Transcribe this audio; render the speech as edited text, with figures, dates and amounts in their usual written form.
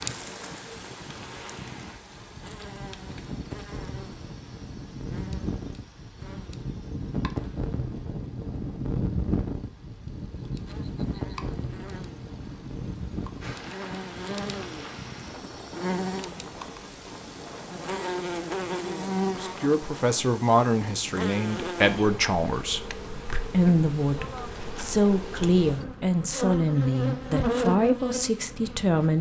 Obscure professor of modern history named Edward Chalmers. In the wood, so clear and solemnly that 5 or 6 determined